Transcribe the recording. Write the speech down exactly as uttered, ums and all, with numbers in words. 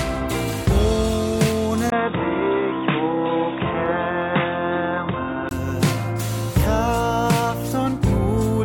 (no speech)